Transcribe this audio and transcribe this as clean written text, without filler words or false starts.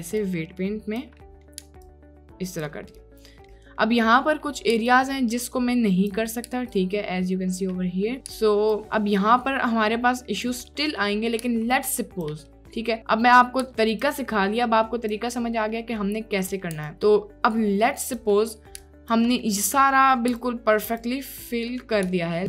ऐसे wait paint में इस तरह कर दिया। अब यहाँ पर कुछ एरियाज हैं जिसको मैं नहीं कर सकता, ठीक है, as you can see over here. सो अब यहाँ पर हमारे पास इश्यूज स्टिल आएंगे, लेकिन लेट्स सपोज, ठीक है, अब मैं आपको तरीका सिखा दिया, अब आपको तरीका समझ आ गया कि हमने कैसे करना है। तो अब लेट्स सपोज हमने ये सारा बिल्कुल परफेक्टली फिल कर दिया है।